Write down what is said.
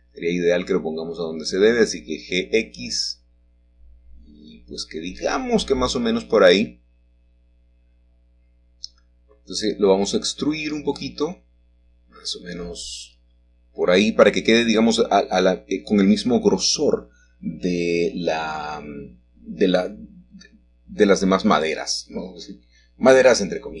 Sería ideal que lo pongamos a donde se debe, así que GX, y pues que digamos que más o menos por ahí. Entonces lo vamos a extruir un poquito, más o menos por ahí, para que quede, digamos, con el mismo grosor de las demás maderas, ¿no? Maderas entre comillas.